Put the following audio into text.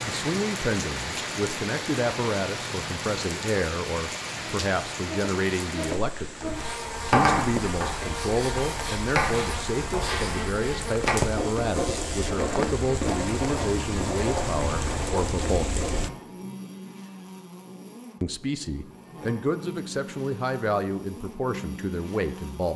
A swinging pendulum with connected apparatus for compressing air or perhaps for generating the electric force seems to be the most controllable and therefore the safest of the various types of apparatus which are applicable to the utilization of wave power or propulsion. Species and goods of exceptionally high value in proportion to their weight and bulk.